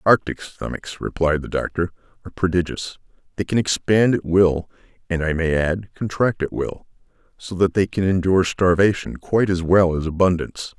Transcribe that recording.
"Arctic stomachs," replied the doctor, "are prodigious. They can expand at will, and I may add, contract at will, so that they can endure starvation quite as well as abundance.